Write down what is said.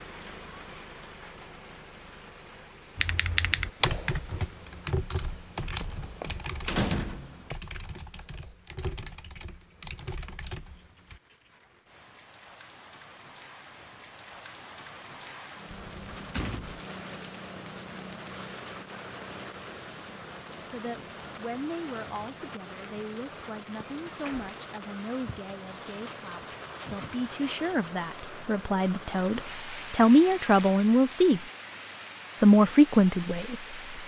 so that when they were all together they looked like nothing so much as a nosegay of gay flowers. "Don't be too sure of that," replied the toad. "Tell me your trouble and we'll see. The more frequented ways.